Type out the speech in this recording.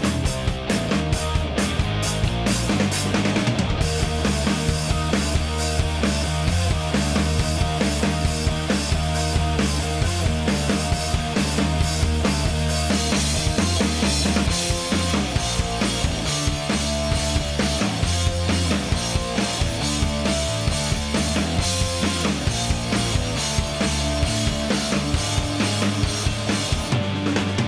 (no speech)